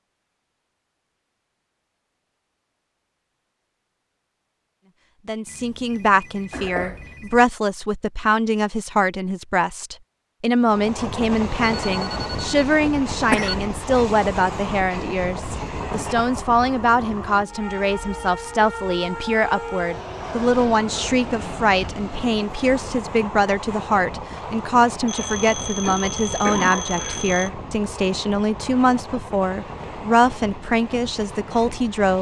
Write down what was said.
Then sinking back in fear, breathless with the pounding of his heart in his breast. In a moment he came in panting, shivering and shining and still wet about the hair and ears. The stones falling about him caused him to raise himself stealthily and peer upward. The little one's shriek of fright and pain pierced his big brother to the heart and caused him to forget for the moment his own abject fear. Station only 2 months before, rough and prankish as the colt he drove,